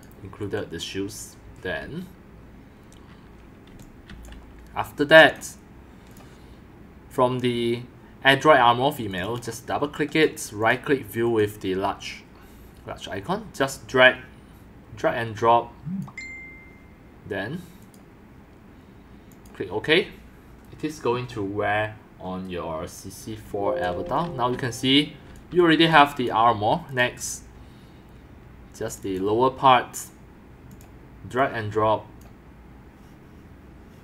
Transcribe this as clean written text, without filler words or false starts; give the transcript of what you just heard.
included the shoes. Then after that, from the Android Armor female, just double click it, right click view with the large icon, just drag and drop, then click OK. It is going to wear on your CC4 avatar. Now you can see you already have the armor. Next, just the lower part, drag and drop,